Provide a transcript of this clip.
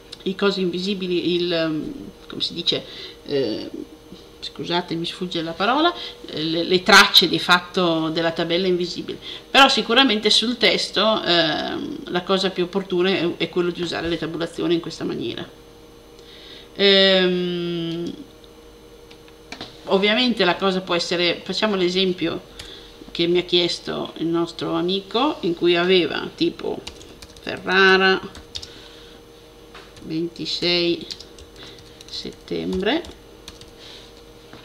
i cosi invisibili, come si dice, scusate mi sfugge la parola, le tracce di fatto della tabella invisibile, però sicuramente sul testo la cosa più opportuna è quello di usare le tabulazioni in questa maniera. Ovviamente la cosa può essere, facciamo l'esempio che mi ha chiesto il nostro amico, in cui aveva tipo Ferrara 26 settembre